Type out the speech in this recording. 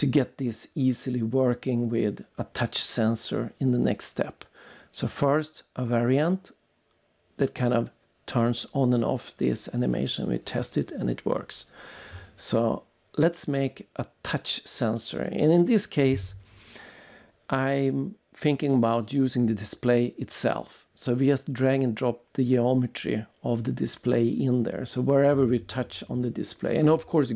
to get this easily working with a touch sensor in the next step. So first, a variant that kind of turns on and off this animation. We test it and it works. So let's make a touch sensor. And in this case, I'm thinking about using the display itself. So we just drag and drop the geometry of the display in there. So wherever we touch on the display, and of course